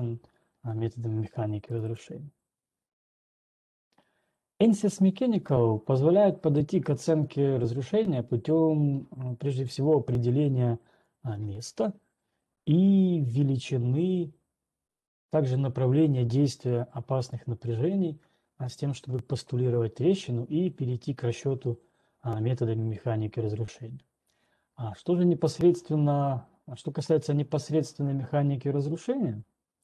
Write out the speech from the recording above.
методами механики разрушения. ANSYS Mechanical позволяет подойти к оценке разрушения путем, прежде всего, определения места и величины, также направления действия опасных напряжений, с тем, чтобы постулировать трещину и перейти к расчету методами механики разрушения. Что касается непосредственной механики разрушения,